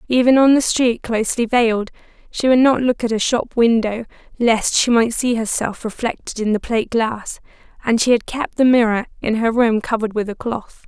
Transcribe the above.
Even on the street closely veiled, she would not look at a shop window, lest she might see herself reflected in the plate glass, and she had kept the mirror in her room covered with a cloth.